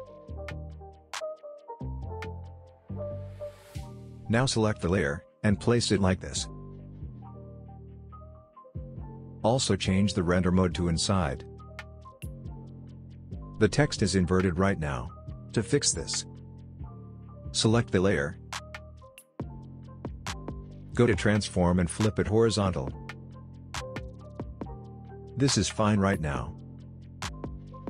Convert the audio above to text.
Now select the layer, and place it like this. Also change the render mode to inside. The text is inverted right now. To fix this, select the layer, go to transform and flip it horizontal. This is fine right now.